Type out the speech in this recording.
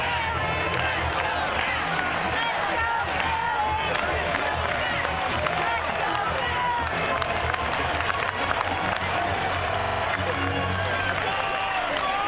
(no speech)